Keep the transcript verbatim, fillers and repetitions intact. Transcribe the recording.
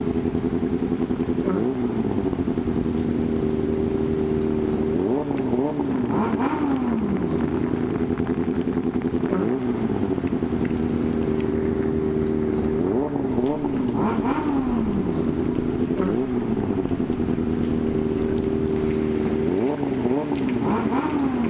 (no speech)